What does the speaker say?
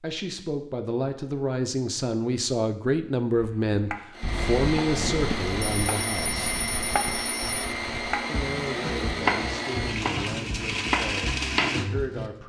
As she spoke, by the light of the rising sun, we saw a great number of men forming a circle around the house. We heard our